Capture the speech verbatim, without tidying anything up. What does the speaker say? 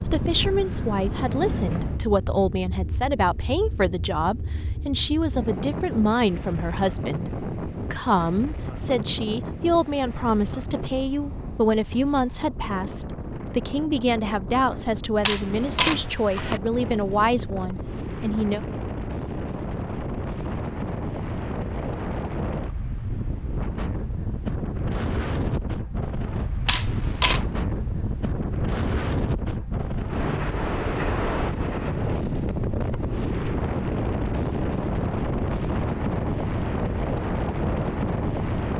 The fisherman's wife had listened to what the old man had said about paying for the job, and she was of a different mind from her husband. "Come," said she, "the old man promises to pay you." But when a few months had passed, the king began to have doubts as to whether the minister's choice had really been a wise one, and he knew